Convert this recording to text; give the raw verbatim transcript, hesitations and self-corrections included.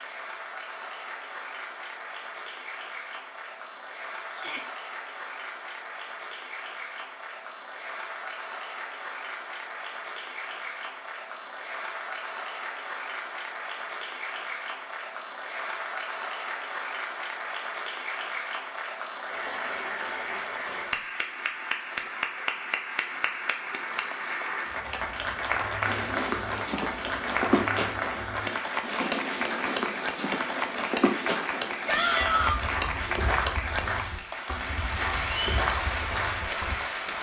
Heat.